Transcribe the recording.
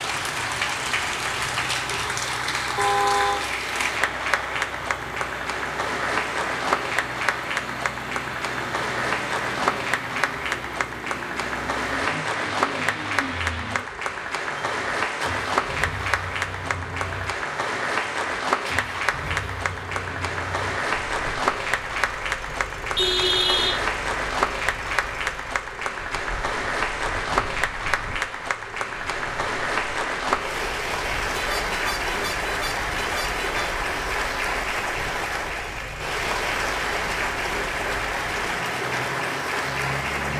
(no speech)